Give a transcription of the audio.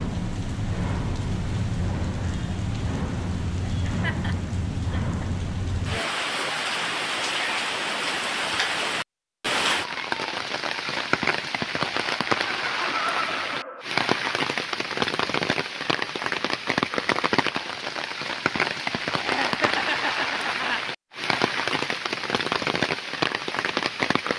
(no speech)